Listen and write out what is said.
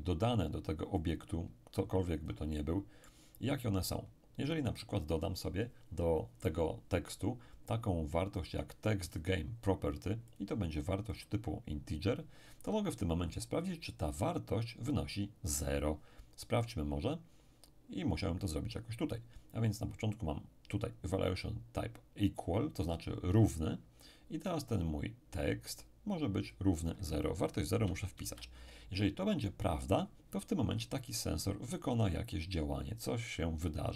dodane do tego obiektu, cokolwiek by to nie był, jakie one są. Jeżeli na przykład dodam sobie do tego tekstu taką wartość jak TextGameProperty i to będzie wartość typu integer, to mogę w tym momencie sprawdzić, czy ta wartość wynosi 0. Sprawdźmy może i musiałem to zrobić jakoś tutaj. A więc na początku mam tutaj evaluation type equal, to znaczy równy i teraz ten mój tekst może być równy 0. Wartość 0 muszę wpisać. Jeżeli to będzie prawda, to w tym momencie taki sensor wykona jakieś działanie, coś się wydarzy.